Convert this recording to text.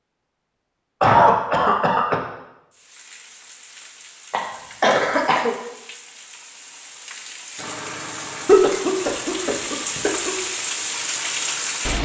(no speech)